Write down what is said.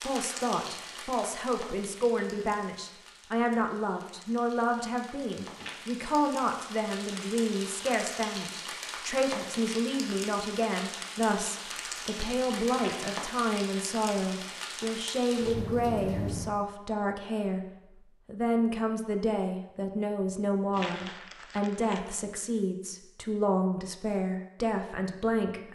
False thought, false hope in scorn be banished. I am not loved, nor loved have been. Recall not then the dream scarce vanished. Traitors mislead me not again. Thus, the pale blight of time and sorrow will shade with gray her soft dark hair. Then comes the day that knows no morrow, and death succeeds to long despair. Deaf and blank